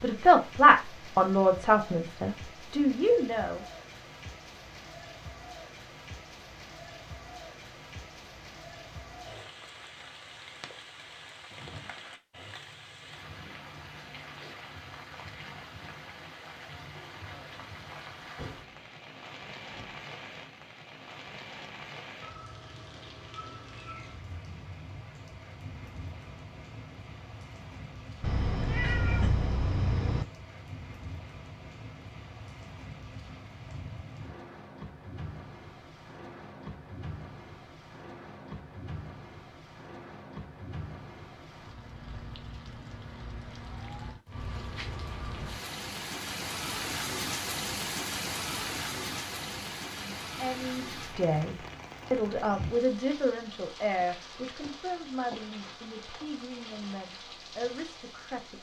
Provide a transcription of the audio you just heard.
but it fell flat on Lord Southminster. Do you know? Day fiddled up with a differential air which confirmed my belief in the pea-green and meant aristocratic